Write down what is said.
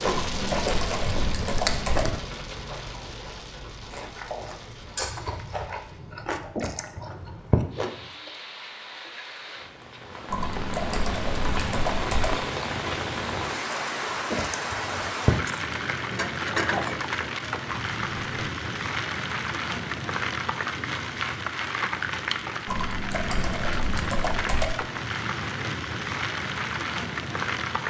(no speech)